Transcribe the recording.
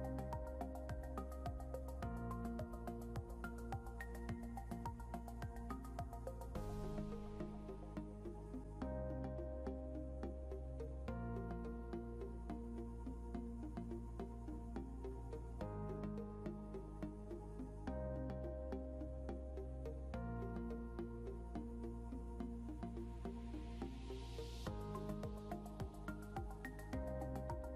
(no speech)